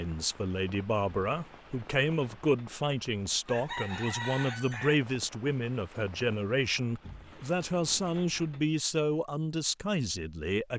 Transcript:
for Lady Barbara, who came of good fighting stock and was one of the bravest women of her generation, that her son should be so undisguisedly a